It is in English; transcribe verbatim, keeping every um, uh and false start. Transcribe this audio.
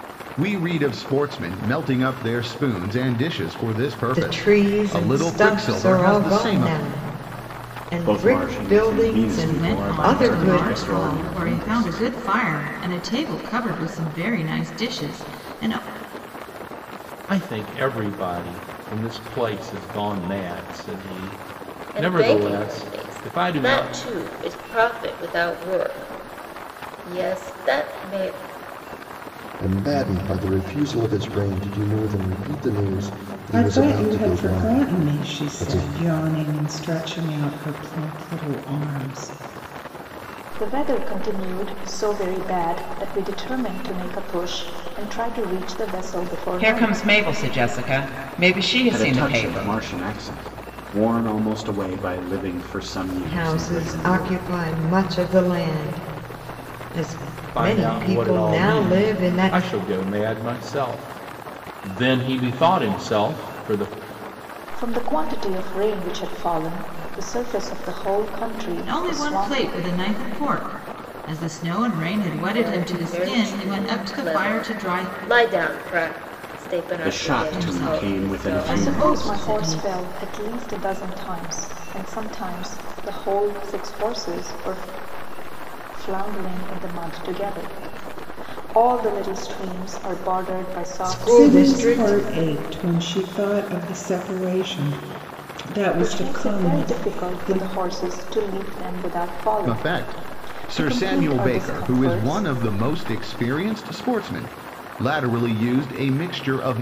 We read of sportsmen melting up their spoons and dishes for this purpose. The trees a little and quicksilver are has the same now. And both brick buildings and other good restaurant where he found a good fire and a table covered with some very nice dishes. And I think everybody in this place has gone mad, said he. And nevertheless, if I do that not... That too is profit without work. Yes, that may... And maddened by the refusal of his brain to do more than repeat the news that he was about to go down. I thought you had forgotten me, she said, yawning and stretching out her plump little arms. The weather continued so very bad that we determined to make a push and try to reach the vessel before... Here comes Mabel, said Jessica. Maybe she has seen the paper. Of the Martian accent, worn almost away by living for some years. Houses occupy much of the land. As many people now live in that... I shall go mad myself. Then he bethought himself for the... From the quantity of rain which had fallen, the surface of the whole country and only one plate with a knife and fork. As the snow and rain had wetted him to the skin, he went up to the fire to dry... Lie down, Pratt. Stay behind. The shot to him came within a few minutes. I suppose my horse fell at least a dozen times, and sometimes the whole six horses were floundering in the mud together. All the little streams are bordered by soft... Sidney's heart ached when she thought of the separation that was to come. It was very difficult for the horses to leap them without falling. In fact, Sir Samuel Baker, who is one of the most experienced sportsmen, laterally used a mixture of